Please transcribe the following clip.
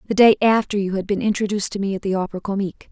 the day after you had been introduced to me at the Opera Comique.